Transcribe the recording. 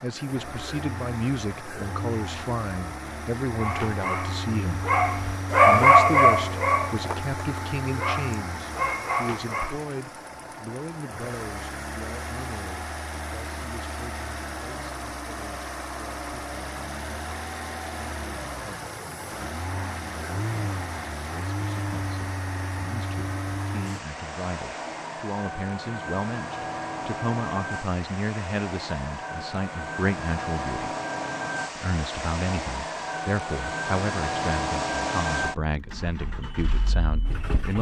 As he was preceded by music and colors flying, everyone turned out to see him. Amongst the rest was a captive king in chains, who was employed blowing the bellows while honored whilst he was taking To all appearances well matched. Tacoma occupies near the head of the sound, a site of great natural beauty. Earnest about anything, therefore, however extravagant and common to brag ascending from Puget Sound,